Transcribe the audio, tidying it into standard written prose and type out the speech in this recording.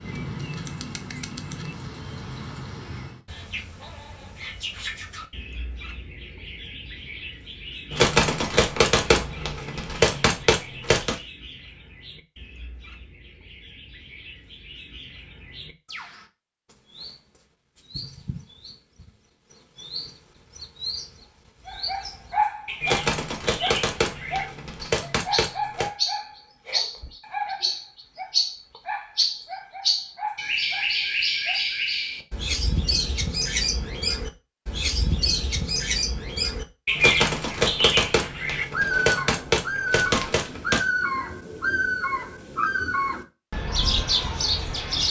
(no speech)